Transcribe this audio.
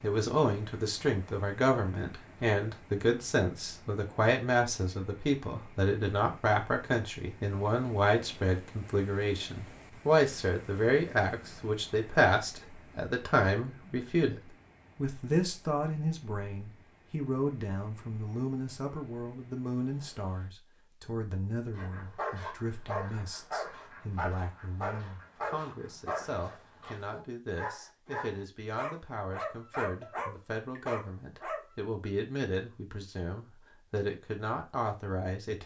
It was owing to the strength of our government and the good sense of the quiet masses of the people that it did not wrap our country in one widespread conflagration. Why, sir, the very acts which they passed at the time refute it." With this thought in his brain, he rode down from the luminous upper world of the moon and stars toward the nether world of drifting mists and black ravine. Congress itself cannot do this. If it is beyond the powers conferred on the federal government, it will be admitted, we presume, that it could not authorize a